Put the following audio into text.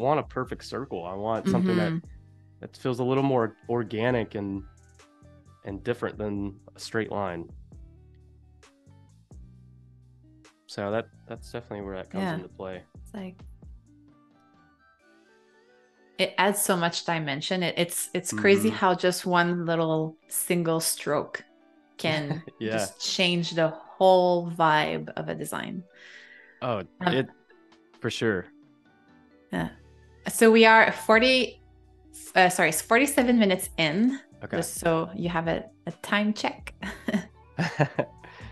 want a perfect circle. I want something that feels a little more organic and different than a straight line. So that's definitely where that comes into play. It's like it adds so much dimension. It's crazy how just one little single stroke can just change the whole vibe of a design. Oh, it for sure. Yeah. So we are 47 minutes in. Okay. Just so you have a time check.